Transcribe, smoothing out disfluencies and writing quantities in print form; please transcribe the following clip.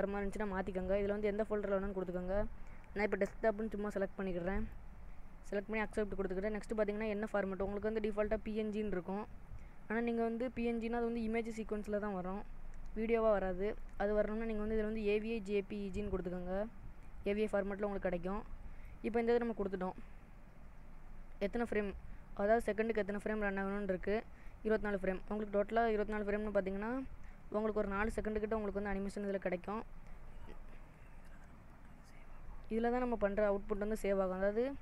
மாதிரி இருந்துச்சுன்னா மாற்றிக்கோங்க. இதில் வந்து எந்த ஃபோல்டரில் வேணும்னு கொடுத்துக்கோங்க. நான் இப்போ டெஸ்க்டாப்னு சும்மா செலக்ட் பண்ணிக்கிறேன். செலக்ட் பண்ணி அக்செப்ட் கொடுத்துக்கிறேன். நெக்ஸ்ட்டு பார்த்தீங்கன்னா என்ன ஃபார்மெட் உங்களுக்கு வந்து டிஃபால்ட்டாக பிஎன்ஜின்னு இருக்கும். ஆனால் நீங்கள் வந்து பிஎன்ஜினா அது வந்து இமேஜ் சீக்வன்ஸில் தான் வரும், வீடியோவாக வராது. அது வரணும்னா நீங்கள் வந்து இதில் வந்து AVI JPEGன்னு கொடுத்துக்கோங்க. AVI ஃபார்மெட்டில் உங்களுக்கு கிடைக்கும். இப்போ இந்த இது நம்ம கொடுத்துட்டோம். எத்தனை ஃப்ரேம், அதாவது செகண்டுக்கு எத்தனை ஃப்ரேம் ரன் ஆகணும்னு இருக்குது. 24 ஃப்ரேம். உங்களுக்கு டோட்டலாக 24 ஃப்ரேம்னு பார்த்தீங்கன்னா உங்களுக்கு ஒரு 4 செகண்டுக்கிட்ட உங்களுக்கு வந்து அனிமேஷன் இதில் கிடைக்கும். இதில் தான் நம்ம பண்ணுற அவுட்புட் வந்து சேவ் ஆகும். அதாவது